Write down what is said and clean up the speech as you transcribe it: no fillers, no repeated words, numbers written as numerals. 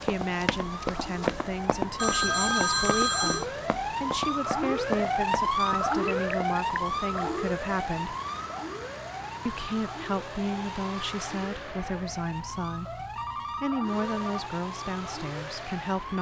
She imagined the pretended things until she almost believed them, and she would scarcely have been surprised at any remarkable thing that could have happened. "You can't help being a doll," she said, with a resigned sigh, "any more than those girls downstairs can help